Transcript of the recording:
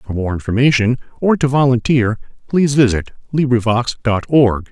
For more information or to volunteer, please visit LibriVox.org.